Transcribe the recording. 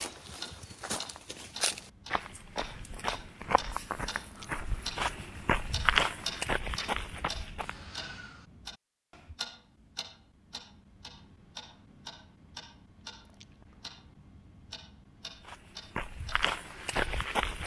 (no speech)